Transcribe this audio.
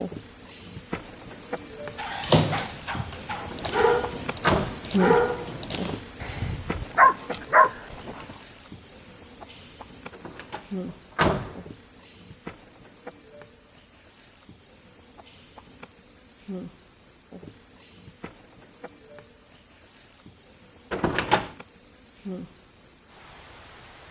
Hmm.